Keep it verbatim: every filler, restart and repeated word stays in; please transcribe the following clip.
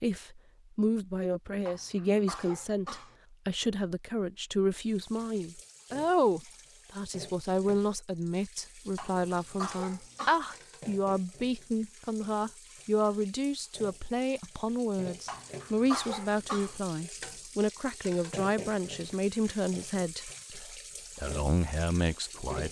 If, moved by your prayers, he gave his consent, I should have the courage to refuse mine." "Oh, that is what I will not admit," replied La Fontaine. "Ah, you are beaten, Conrad. You are reduced to a play upon words." Maurice was about to reply, when a crackling of dry branches made him turn his head. "The long hair makes quite